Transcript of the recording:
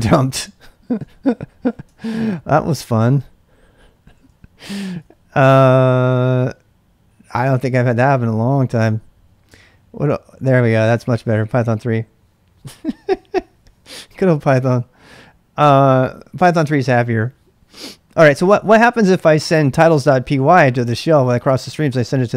dumped. That was fun. I don't think I've had that happen in a long time. There we go. That's much better. Python 3. Good old Python. Python 3 is happier. All right. So what happens if I send titles.py to the shell when I cross the streams? I send it to